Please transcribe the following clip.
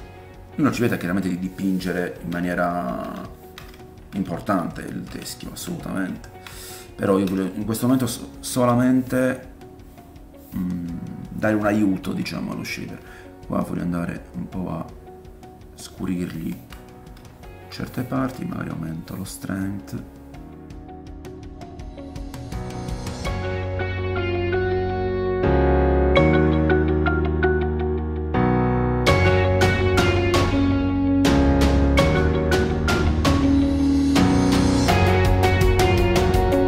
Uno ci vede chiaramente di dipingere in maniera importante il teschio, assolutamente. Però io voglio in questo momento solamente dare un aiuto, diciamo, allo shader. Qua voglio andare un po' a scurirgli certe parti, magari aumento lo strength.